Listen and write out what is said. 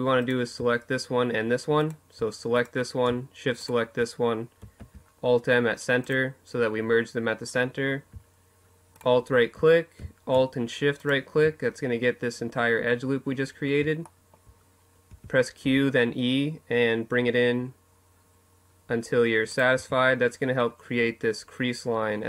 we want to do is select this one and this one. So select this one, shift select this one, Alt M at center so that we merge them at the center. Alt right click, Alt and Shift right click, that's going to get this entire edge loop we just created. Press Q then E and bring it in until you're satisfied. That's going to help create this crease line